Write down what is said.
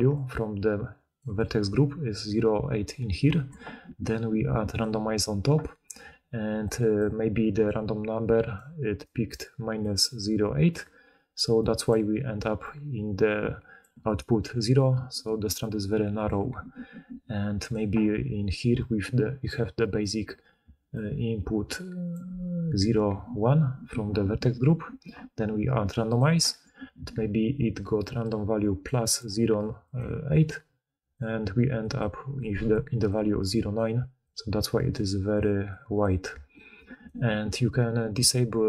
from the vertex group is 0, 8 in here. Then we add randomize on top, and maybe the random number it picked -0,8. So that's why we end up in the output 0. So the strand is very narrow, and maybe in here you have the basic input 0, 1 from the vertex group. Then we add randomize. Maybe it got random value plus 0,8, and we end up in the value of 0,9. So that's why it is very wide. And you can disable